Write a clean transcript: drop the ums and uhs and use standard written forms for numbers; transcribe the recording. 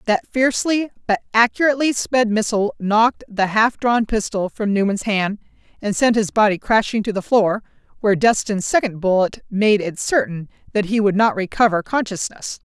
That fiercely but accurately sped missile knocked the half-drawn pistol from Newman's hand and sent his body crashing to the floor, where Destin's second bullet made it certain that he would not recover consciousness.